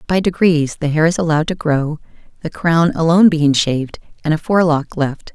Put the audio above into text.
By degrees, the hair is allowed to grow, the crown alone being shaved and a forelock left.